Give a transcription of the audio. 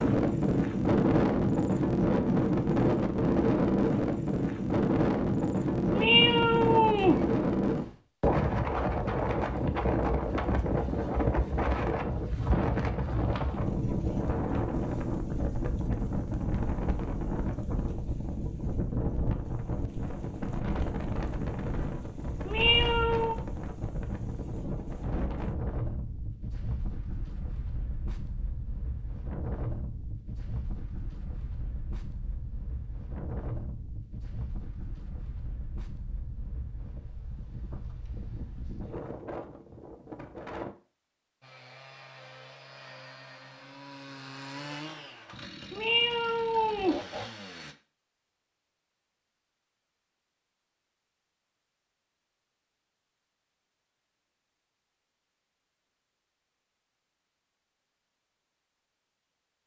(no speech)